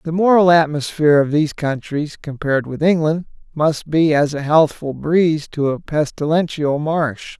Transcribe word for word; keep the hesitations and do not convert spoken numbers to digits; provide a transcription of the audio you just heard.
The moral atmosphere of these countries, compared with England, must be as a healthful breeze to a pestilential marsh.